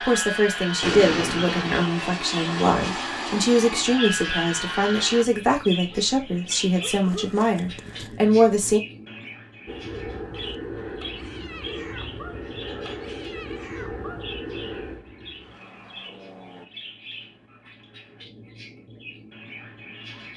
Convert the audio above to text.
Of course, the first thing she did was to look at her own reflection in the water, and she was extremely surprised to find that she was exactly like the shepherds she had so much admired, and wore the same